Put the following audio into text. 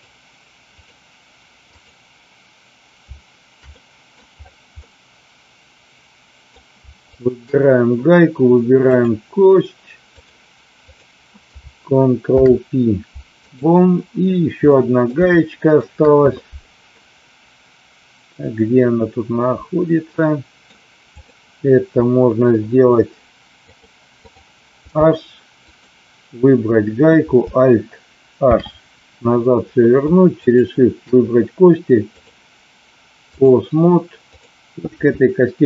Выбираем гайку, выбираем кость. Ctrl-P. Бом. И еще одна гаечка осталась. Где она тут находится? Это можно сделать H. Выбрать гайку. Alt-H. Назад все вернуть. Через Shift выбрать кости. Pause Mode. Вот к этой кости